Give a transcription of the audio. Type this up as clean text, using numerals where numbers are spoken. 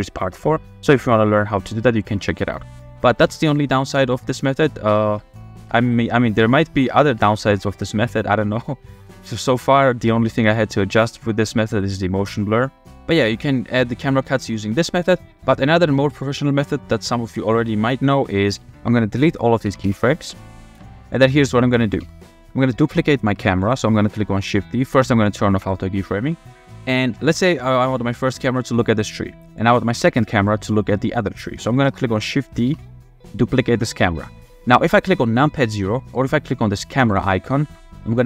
part 4. So if you want to learn how to do that, you can check it out. But that's the only downside of this method. I mean, there might be other downsides of this method. I don't know. So far, the only thing I had to adjust with this method is the motion blur. But yeah, you can add the camera cuts using this method. But another more professional method that some of you already might know is I'm going to delete all of these keyframes. And then here's what I'm going to do. I'm going to duplicate my camera. So I'm going to click on Shift-D. First, I'm going to turn off auto keyframing. And let's say I want my first camera to look at this tree. And I want my second camera to look at the other tree. So I'm going to click on Shift-D, duplicate this camera. Now, if I click on numpad 0, or if I click on this camera icon,